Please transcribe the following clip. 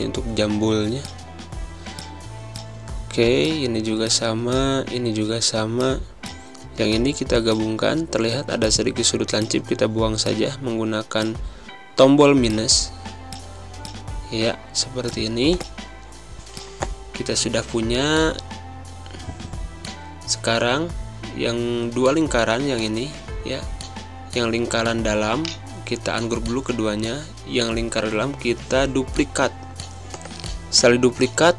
untuk jambulnya. Oke, ini juga sama, ini juga sama. Yang ini kita gabungkan, terlihat ada sedikit sudut lancip, kita buang saja menggunakan tombol minus. Ya, seperti ini. Kita sudah punya. Sekarang yang dua lingkaran yang ini ya. Yang lingkaran dalam kita ungroup dulu keduanya, yang lingkaran dalam kita duplikat. Setelah duplikat